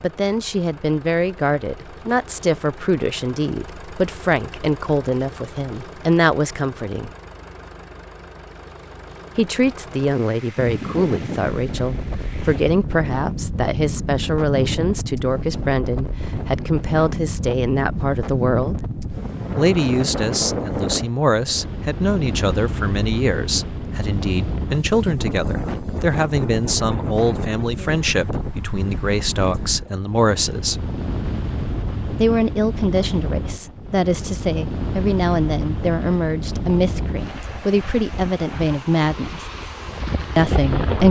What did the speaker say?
But then she had been very guarded, not stiff or prudish indeed, but frank and cold enough with him, and that was comforting. He treats the young lady very coolly, thought Rachel, forgetting perhaps that his special relations to Dorcas Brandon had compelled his stay in that part of the world. Lady Eustace and Lucy Morris had known each other for many years, had indeed been children together, there having been some old family friendship between the Greystocks and the Morrises. They were an ill-conditioned race. That is to say, every now and then there emerged a miscreant with a pretty evident vein of madness. Nothing